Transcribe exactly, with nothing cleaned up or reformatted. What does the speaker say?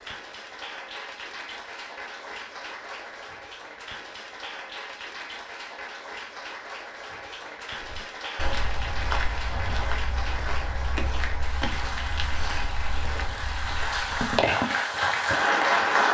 (no speech)